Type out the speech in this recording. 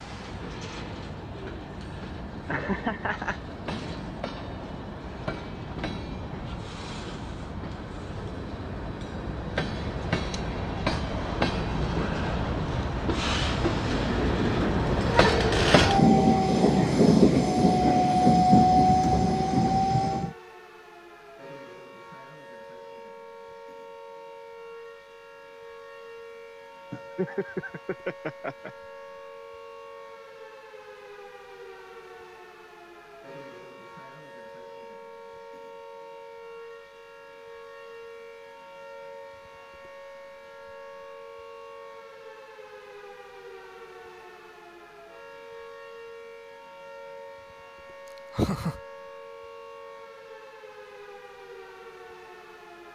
(no speech)